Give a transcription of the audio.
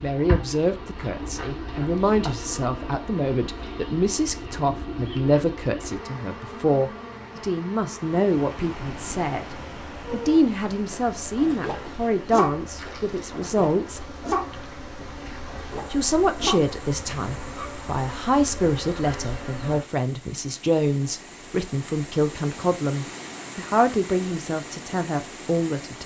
Mary observed the curtsy, and reminded herself at the moment that Mrs. Toff had never curtsied to her before. The Dean must know what people had said. The Dean had himself seen that horrid dance, with its results. She was somewhat cheered at this time by a high-spirited letter from her friend Mrs. Jones, written from Killancodlem. He could hardly bring himself to tell her all that had